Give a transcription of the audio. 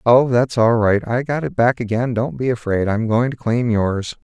Oh, that's all right. I got it back again. Don't be afraid. I'm going to claim yours.